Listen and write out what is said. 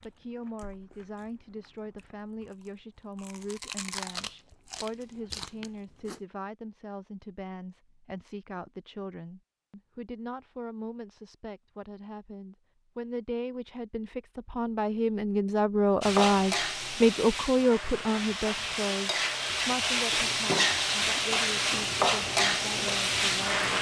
But Kiyomori, desiring to destroy the family of Yoshitomo root and branch, ordered his retainers to divide themselves into bands and seek out the children, who did not for a moment suspect what had happened. When the day which had been fixed upon by him and Genzaburo arrived, made Okoyo put on her best clothes, smartened up his house, and got ready as soon as Genzaburo arrived.